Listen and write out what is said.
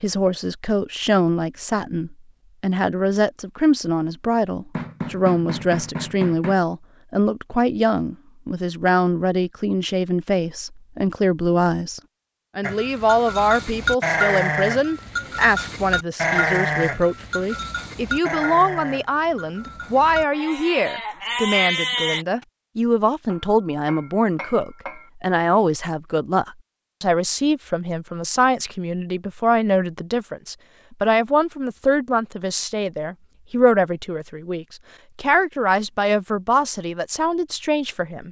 His horse's coat shone like satin, and had rosettes of crimson on his bridle. Jerome was dressed extremely well, and looked quite young, with his round, ruddy, clean-shaven face and clear blue eyes. "And leave all of our people still imprisoned?" asked one of the Skeezers reproachfully. "If you belong on the island, why are you here?" demanded Glinda. "You have often told me I am a born cook, and I always have good luck. I received from him from the science community before I noted the difference, but I have one from the 3rd month of his stay there (he wrote every 2 or 3 weeks), characterized by a verbosity that sounded strange for him.